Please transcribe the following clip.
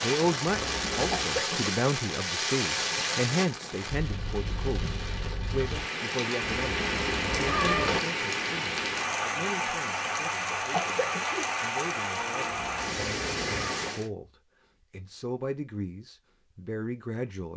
They owed much, also, to the bounty of the state, and hence they tended toward the coast, which, before the epidemic, cold, and so by degrees, very gradually,